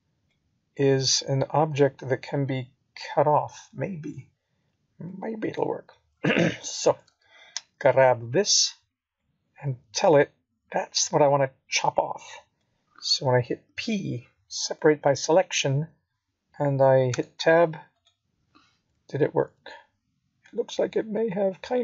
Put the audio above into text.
is an object that can be cut off. Maybe it'll work. So grab this and tell it that's what I want to chop off. So when I hit P, separate by selection, and I hit tab, did it work? It looks like it may have kind